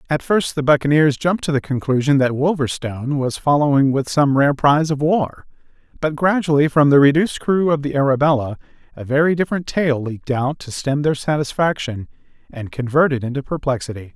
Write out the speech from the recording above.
At first, the Buccaneers jumped to the conclusion that Wolverstone was following with some rare prize of war. But gradually, from the reduced crew of the Arabella, a very different tale leaked out to stem their satisfaction and convert it into perplexity.